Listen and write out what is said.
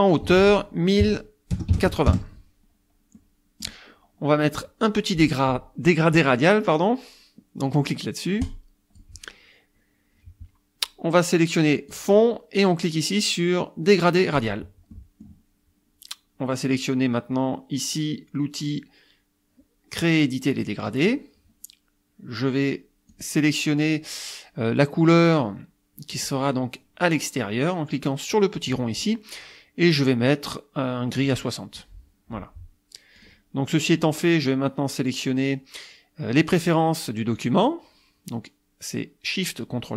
en hauteur 1080. On va mettre un petit dégradé radial, pardon. Donc on clique là-dessus. On va sélectionner fond et on clique ici sur dégradé radial. On va sélectionner maintenant ici l'outil créer, éditer les dégradés. Je vais sélectionner la couleur qui sera donc à l'extérieur en cliquant sur le petit rond ici et je vais mettre un gris à 60. Voilà. Donc ceci étant fait, je vais maintenant sélectionner les préférences du document. Donc c'est Shift, CTRL